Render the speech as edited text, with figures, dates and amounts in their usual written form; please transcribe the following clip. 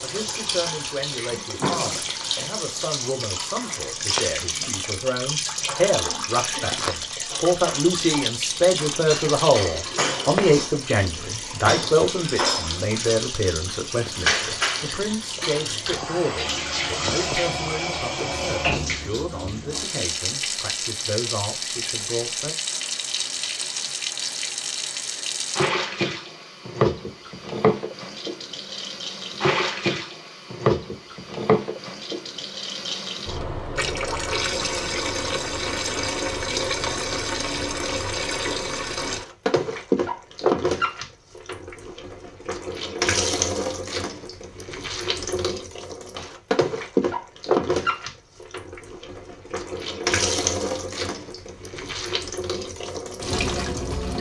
This determines when you let your father, and have a son woman of some sort to share his future throne. Harold rushed back to him, caught up Lucy and sped with her to the hall. On the 8th of January, Dykvelt and Vixen made their appearance at Westminster. The Prince gave strict orders that no person in the public service should, on this occasion, practice those arts which had brought such